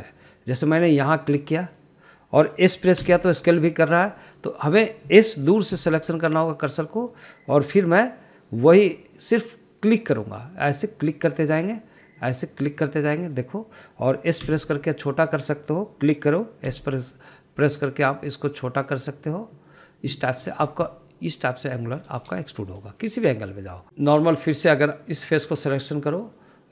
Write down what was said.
जैसे मैंने यहाँ क्लिक किया और इस प्रेस किया तो स्केल भी कर रहा है, तो हमें इस दूर से सिलेक्शन करना होगा कर्सर को, और फिर मैं वही सिर्फ क्लिक करूँगा, ऐसे क्लिक करते जाएंगे, ऐसे क्लिक करते जाएंगे, देखो। और इस प्रेस करके छोटा कर सकते हो, क्लिक करो, इस प्रेस करके आप इसको छोटा कर सकते हो। इस टाइप से आपका इस टाइप से एंगुलर आपका एक्सट्रूड होगा, किसी भी एंगल में जाओ। नॉर्मल फिर से अगर इस फेस को सिलेक्शन करो,